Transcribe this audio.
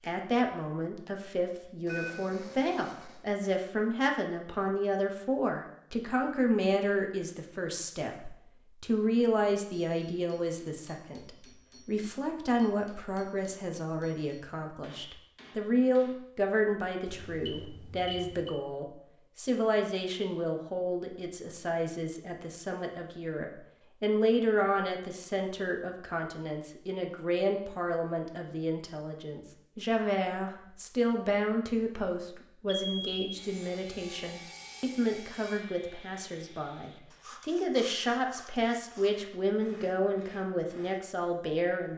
At that moment a fifth uniform fell, as if from heaven, upon the other four. To conquer matter is the first step. To realize the ideal is the second. Reflect on what progress has already accomplished. The real governed by the true, that is the goal. Civilization will hold its assizes at the summit of Europe, and later on at the center of continents, in a grand parliament of the intelligence. Javert, still bound to the post, was engaged in meditation. Pavement covered with passers-by. Think of the shops past which women go and come with necks all bare and